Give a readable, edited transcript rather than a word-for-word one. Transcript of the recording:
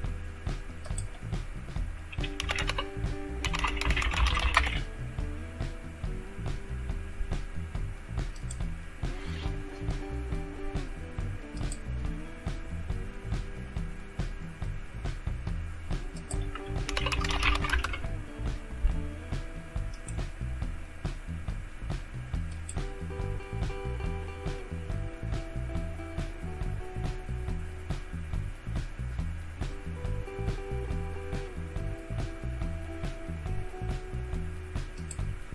(no speech)